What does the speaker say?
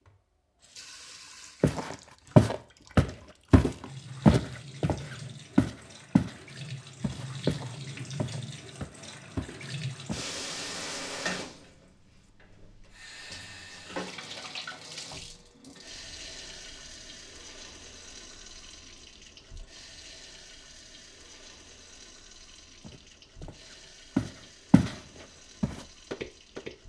(no speech)